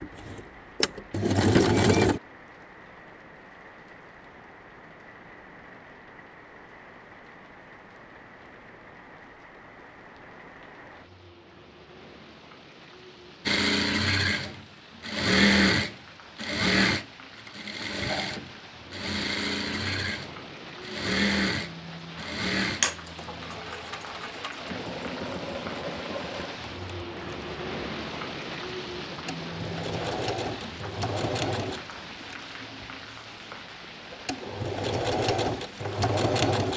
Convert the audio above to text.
(no speech)